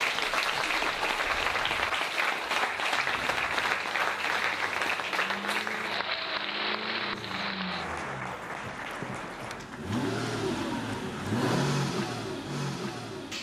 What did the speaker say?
(no speech)